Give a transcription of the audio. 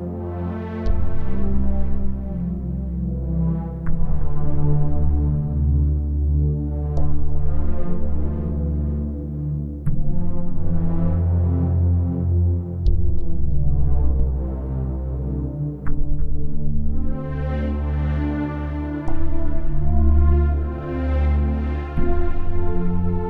(no speech)